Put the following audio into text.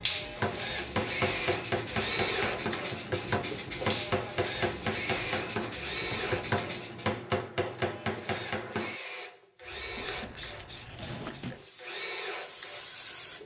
(no speech)